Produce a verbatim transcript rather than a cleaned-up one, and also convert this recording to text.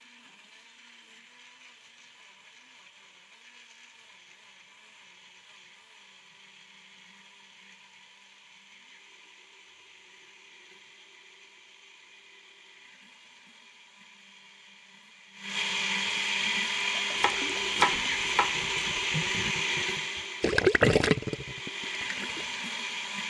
(no speech)